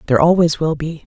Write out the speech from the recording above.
There always will be.